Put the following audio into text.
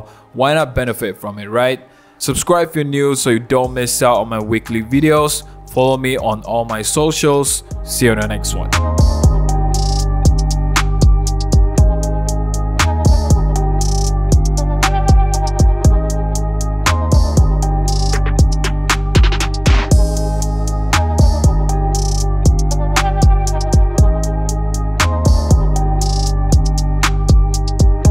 why not benefit from it, right? Subscribe if you're new so you don't miss out on my weekly videos. Follow me on all my socials. See you on the next one.